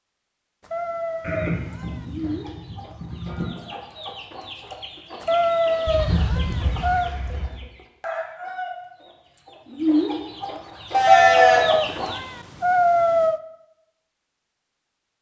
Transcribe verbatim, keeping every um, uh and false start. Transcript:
(no speech)